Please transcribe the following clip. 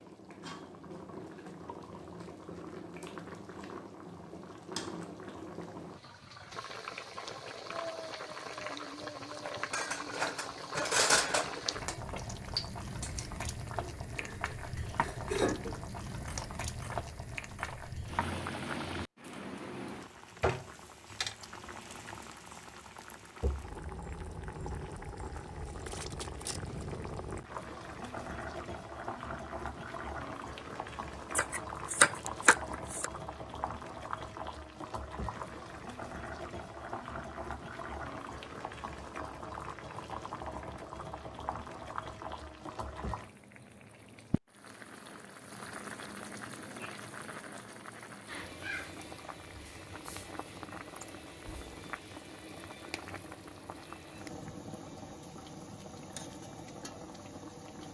(no speech)